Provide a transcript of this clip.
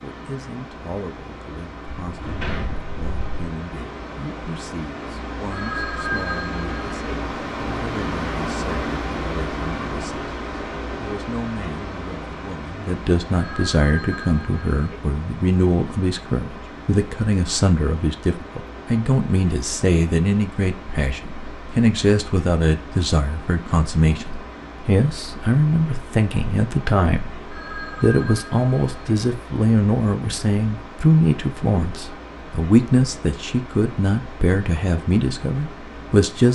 It is intolerable to live constantly with one human being who perceives one's small weaknesses, whatever may be said in relation to the sexes. There is no man who loves a woman that does not desire to come to her for the renewal of his courage, for the cutting asunder of his difficulty. I don't mean to say that any great passion can exist without a desire for consummation. Yes, I remember thinking at the time that it was almost as if Leonora were saying through me to Florence, a weakness that she could not bear to have me discover was just